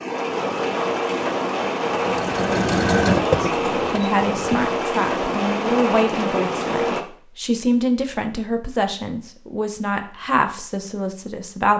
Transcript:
and had a smart trot and a little white and gold sled. She seemed indifferent to her possessions, was not half so solicitous about